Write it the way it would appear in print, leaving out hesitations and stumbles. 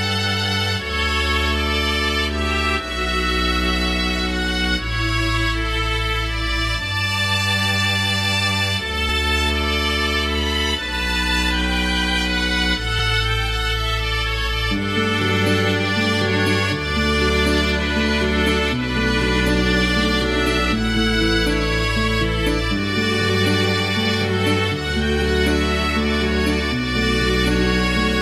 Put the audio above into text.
(no speech)